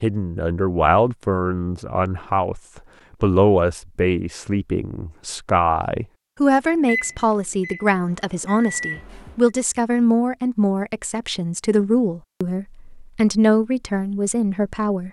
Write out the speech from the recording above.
hidden under wild ferns on Howth, below us bay sleeping sky. Whoever makes policy the ground of his honesty will discover more and more exceptions to the rule, and no return was in her power.